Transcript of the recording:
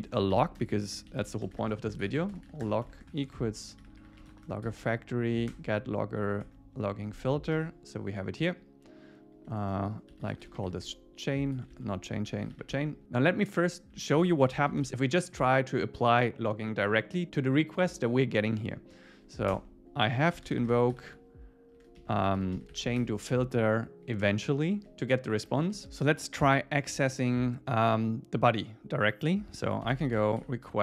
a log, because that's the whole point of this video. Log equals logger factory get logger logging filter. So we have it here. Like to call this chain, not chain, but chain. Now let me first show you what happens if we just try to apply logging directly to the request that we're getting here. So I have to invoke chain do filter eventually to get the response. So let's try accessing the body directly. So I can go request